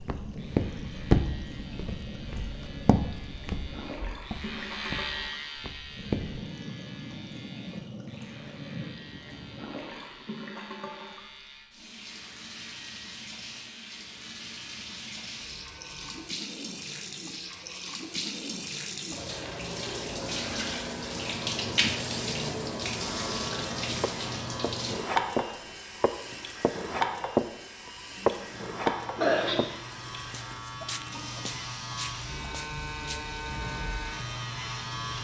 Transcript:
(no speech)